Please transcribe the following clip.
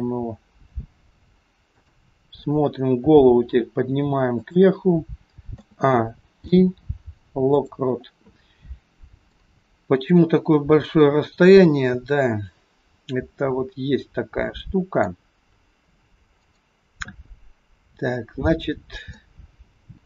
его. Смотрим голову, теперь поднимаем кверху. И локрот. Почему такое большое расстояние? Да, это вот есть такая штука. Так, значит,